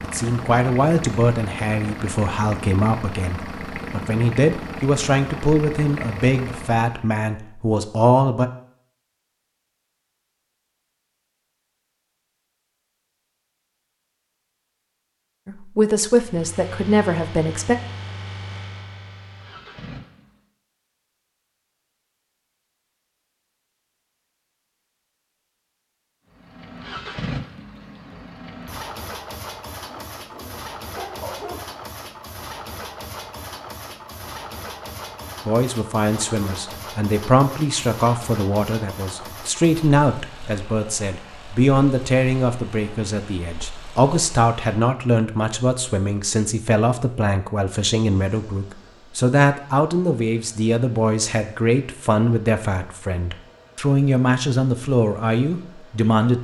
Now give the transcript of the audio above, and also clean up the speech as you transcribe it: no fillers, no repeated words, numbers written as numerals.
It seemed quite a while to Bert and Harry before Hal came up again. But when he did, he was trying to pull with him a big, fat man who was all but with a swiftness that could never have been expected. Boys were fine swimmers, and they promptly struck off for the water that was straightened out, as Bert said, beyond the tearing of the breakers at the edge. August Stout had not learned much about swimming since he fell off the plank while fishing in Meadowbrook, so that out in the waves the other boys had great fun with their fat friend. "Throwing your matches on the floor, are you?" demanded